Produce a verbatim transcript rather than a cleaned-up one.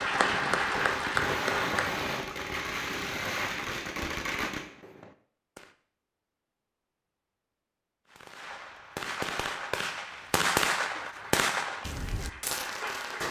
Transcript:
(no speech)